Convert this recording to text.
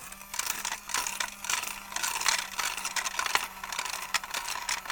(no speech)